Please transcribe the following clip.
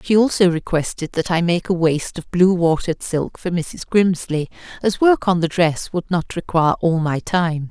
He also requested that I make a waist of blue-watered silk for Mrs. Grimsley, as work on the dress would not require all my time.